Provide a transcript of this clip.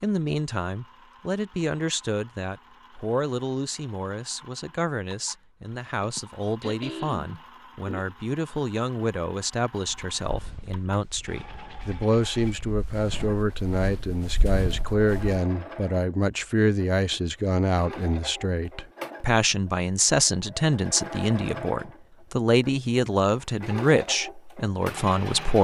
In the meantime, let it be understood that poor little Lucy Morris was a governess in the house of Old Lady Fawn when our beautiful young widow established herself in Mount Street. The blow seems to have passed over tonight and the sky is clear again, but I much fear the ice has gone out in the strait. Passion by incessant attendance at the India Board. The lady he had loved had been rich, and Lord Fawn was poor.